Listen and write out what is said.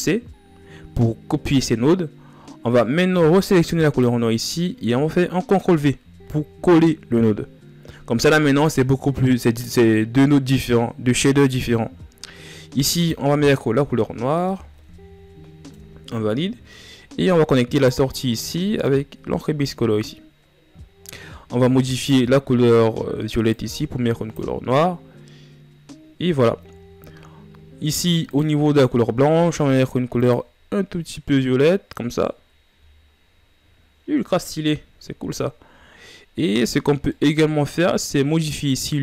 C. Pour copier ces nodes, on va maintenant resélectionner la couleur noire ici et on fait un CTRL V pour coller le node. Comme ça là maintenant c'est beaucoup plus, c'est deux nodes différents, deux shaders différents. Ici on va mettre la couleur noire, on valide et on va connecter la sortie ici avec l'entrée base color ici. On va modifier la couleur violette ici pour mettre une couleur noire et voilà. Ici au niveau de la couleur blanche on va mettre une couleur un tout petit peu violette comme ça, ultra stylé, c'est cool ça. Et ce qu'on peut également faire, c'est modifier ici